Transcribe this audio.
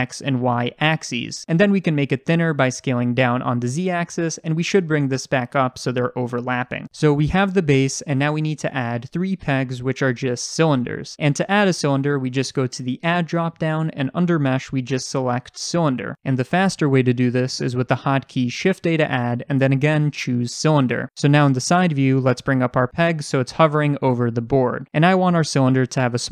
X and Y axes. And then we can make it thinner by scaling down on the Z axis, and we should bring this back up so they're overlapping. So we have the base, and now we need to add 3 pegs, which are just cylinders. And to add a cylinder, we just go to the Add dropdown, and under Mesh, we just select Cylinder. And the faster way to do this is with the hotkey Shift-A to add, and then again choose Cylinder. So now in the side view, let's bring up our peg so it's hovering over the board. And I want our cylinder to have a